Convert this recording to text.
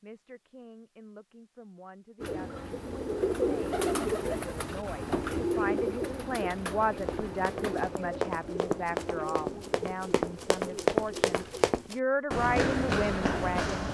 Mr. King, in looking from one to the other, annoyed to find that his plan wasn't productive of much happiness after all. Announcing some misfortune, you're to ride in the women's wagon.